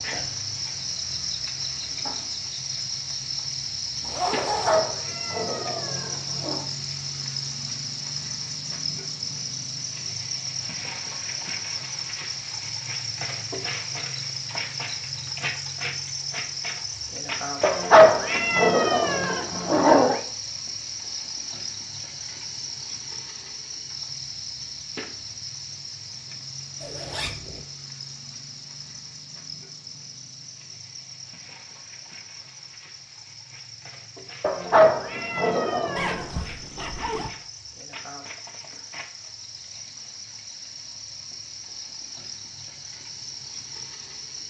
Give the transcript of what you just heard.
(no speech)